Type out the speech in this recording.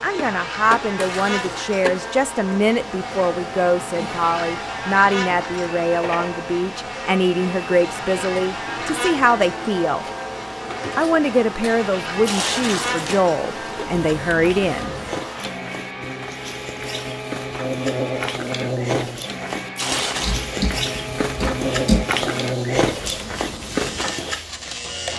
I'm gonna hop into one of the chairs just a minute before we go, said Polly, nodding at the array along the beach and eating her grapes busily, to see how they feel. I want to get a pair of those wooden shoes for Joel, and they hurried in.